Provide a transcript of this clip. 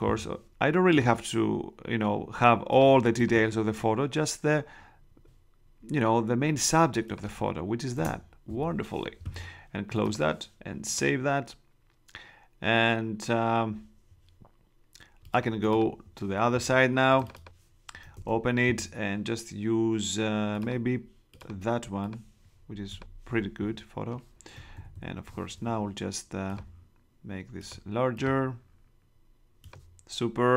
course, I don't really have to, have all the details of the photo, just the, the main subject of the photo, which is that. Wonderfully. And close that and save that. And I can go to the other side now, open it, and just use maybe that one, which is pretty good photo. And of course now we'll just make this larger. Super.